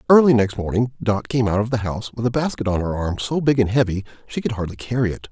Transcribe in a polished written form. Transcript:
Early next morning, Dot came out of the house with a basket on her arm so big and heavy she could hardly carry it.